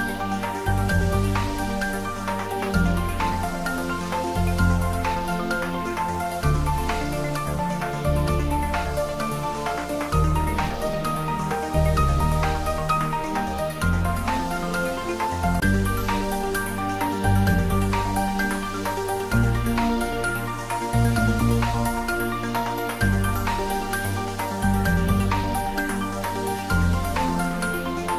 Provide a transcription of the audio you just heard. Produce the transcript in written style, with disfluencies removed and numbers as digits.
(no speech)